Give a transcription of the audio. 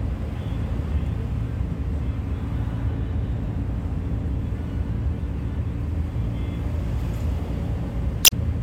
(no speech)